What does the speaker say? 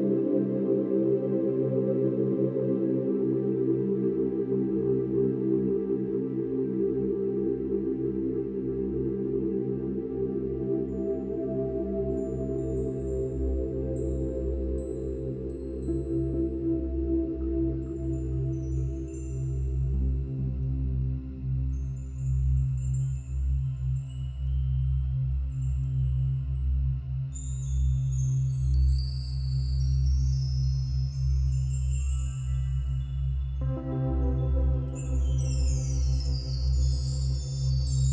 (no speech)